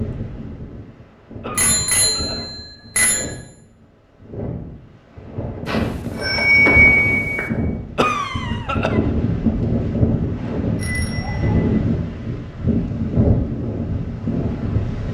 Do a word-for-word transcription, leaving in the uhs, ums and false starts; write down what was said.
(no speech)